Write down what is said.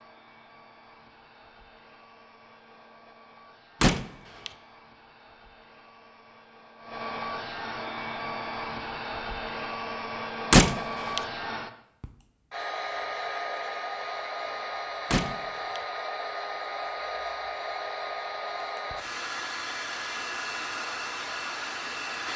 (no speech)